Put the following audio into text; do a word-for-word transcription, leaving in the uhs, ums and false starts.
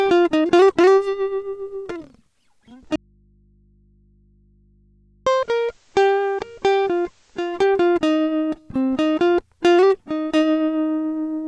(no speech)